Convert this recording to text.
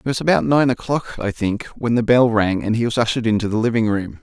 It was about 9 o'clock, I think, when the bell rang and he was ushered into the living room.